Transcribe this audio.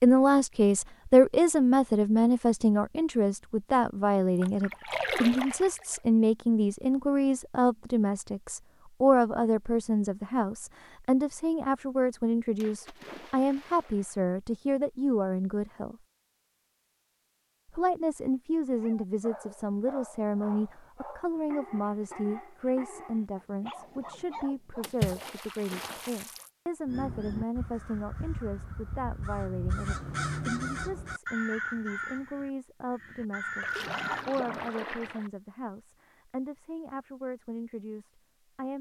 In the last case, there is a method of manifesting our interest without violating etiquette. It consists in making these inquiries of the domestics or of other persons of the house, and of saying afterwards when introduced, "I am happy, sir, to hear that you are in good health." Politeness infuses into visits of some little ceremony a coloring of modesty, grace, and deference, which should be preserved with the greatest care. It is a method of manifesting our interest without violating etiquette. It consists in making these inquiries of the domestics or of other persons of the house, and of saying afterwards when introduced,